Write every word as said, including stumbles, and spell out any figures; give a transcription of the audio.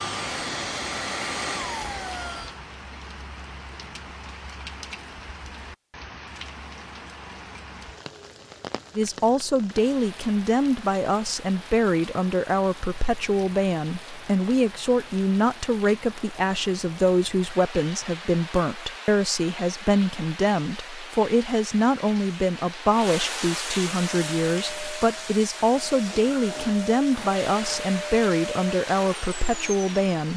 Is also daily condemned by us and buried under our perpetual ban, and we exhort you not to rake up the ashes of those whose weapons have been burnt. Heresy has been condemned, for it has not only been abolished these two hundred years, but it is also daily condemned by us and buried under our perpetual ban.